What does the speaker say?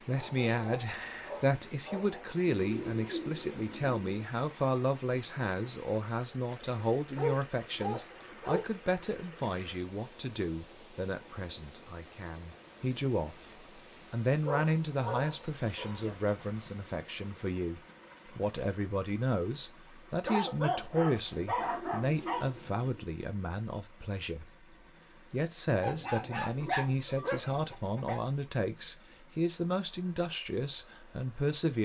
Let me add, that if you would clearly and explicitly tell me how far Lovelace has or has not a hold in your affections, I could better advise you what to do than at present I can." He drew off, and then ran into the highest professions of reverence and affection for you. What everybody knows, that he is notoriously, nay avowedly, a man of pleasure; yet says that in anything he sets his heart upon or undertakes, he is the most industrious and persevering